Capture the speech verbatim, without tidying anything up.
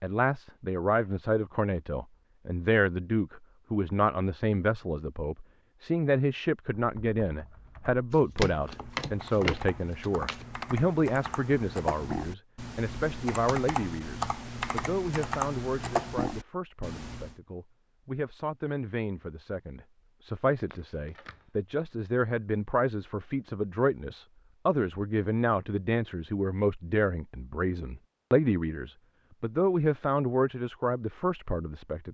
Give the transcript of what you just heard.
At last they arrived in sight of Corneto; and there the Duke, who was not on the same vessel as the Pope, seeing that his ship could not get in, had a boat put out, and so was taken ashore. We humbly ask forgiveness of our readers, and especially of our lady readers, but though we have found words to describe the first part of the spectacle, we have sought them in vain for the second. Suffice it to say, that just as there had been prizes for feats of adroitness, others were given now to the dancers who were most daring and brazen. Lady readers, but though we have found words to describe the first part of the spectacle,